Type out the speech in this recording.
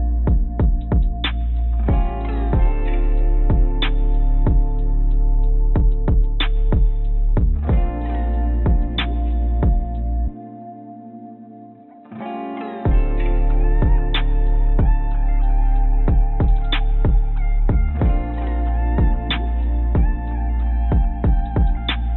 (no speech)